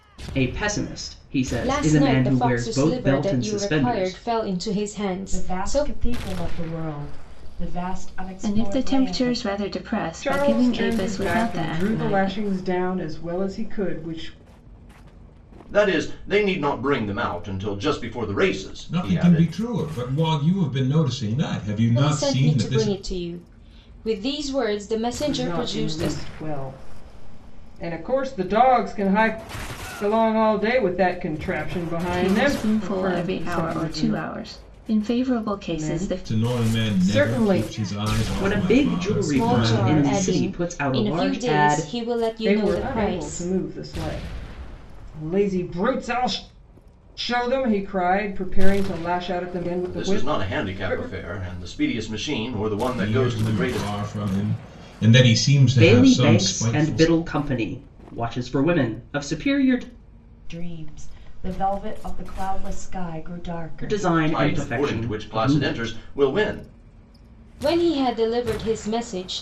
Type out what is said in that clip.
A pessimist, he says, is a man who wears both belt and suspenders. Fell into his hands. The vast cathedral of the world. The vast unexplored. And if the temperature is rather depressed, by giving Apis without the drew the lashings down as well as he could, which... That is, they need not bring them out until just before the races. Nothing can be truer, but while you have been noticing that, have you not seen that this... Bring it to you. With these words, the messenger produced a... Well. And of course the dogs can hike along all day with that contraption behind them. A spoonful every hour or 2 hours. In favorable cases, the annoying man never keeps his eyes off. When a big jewelry firm in the city puts out a large ad, he will let you know the price. To move the sleigh. Lazy brutes! I'll show them! He cried, preparing to lash out at them again with the whip. This is not a handicap affair, and the speediest machine, or the one that goes to the greatest. Far from him, and then he seems to Bailey have some Banks and Biddle Company watches for women of superior dreams. The velvet of the cloudless sky grew darker. Design and perfection, according to which Placid enters, will win. When he had delivered his message,